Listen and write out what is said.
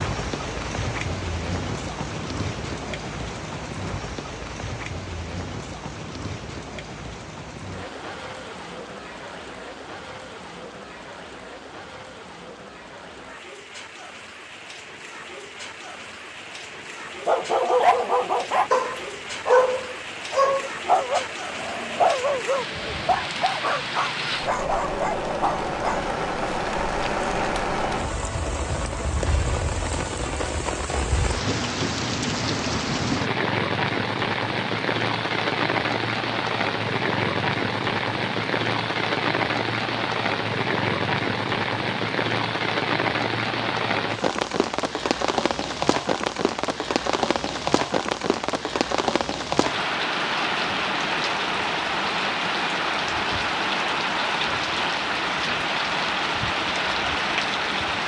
(no speech)